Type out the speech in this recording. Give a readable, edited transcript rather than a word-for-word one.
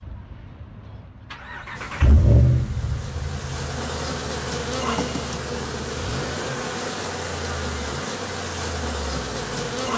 (no speech)